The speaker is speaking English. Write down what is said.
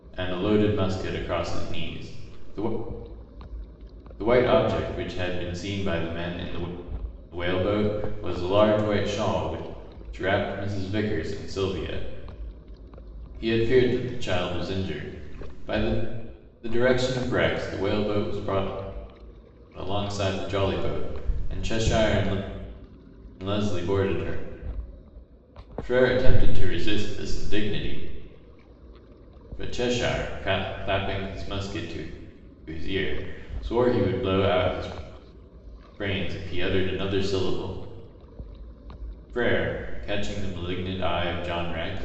and a loaded musket across his knees. The white object which had been seen by the men in the whaleboat was a large white shawl which wrapped Mrs. Vickers and Sylvia. He had feared that the child was injured. By the direction of Rex, the whaleboat was brought alongside the jolly boat, and Cheshire and Leslie boarded her. Frere attempted to resist this indignity, but Cheshire, clapping his musket to his ear, swore he would blow out his brains if he uttered another syllable. Frere, catching the malignant eye of John Rex,